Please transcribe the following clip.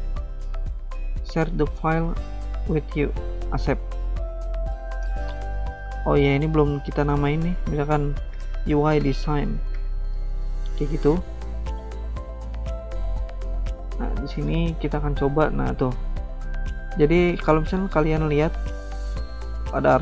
Share the file with you. Accept. Oh ya, ini belum kita namain nih, misalkan UI design kayak gitu. Nah di sini kita akan coba. Nah tuh, jadi kalau misalnya kalian lihat ada